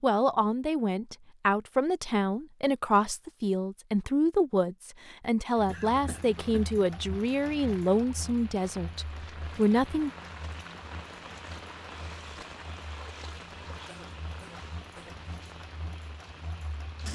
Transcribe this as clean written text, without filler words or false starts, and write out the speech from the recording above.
Well, on they went, out from the town, and across the fields, and through the woods, until at last they came to a dreary, lonesome desert, where nothing